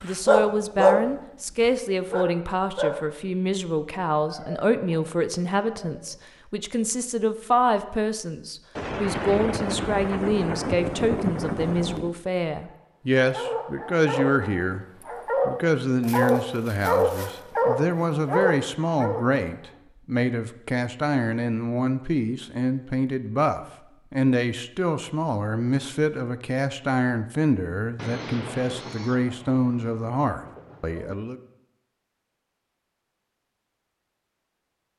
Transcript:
The soil was barren, scarcely affording pasture for a few miserable cows and oatmeal for its inhabitants, which consisted of 5 persons, whose gaunt and scraggy limbs gave tokens of their miserable fare. Yes, because you were here, because of the nearness of the houses, there was a very small grate, made of cast iron in one piece and painted buff, and a still smaller misfit of a cast iron fender that confessed the gray stones of the hearth.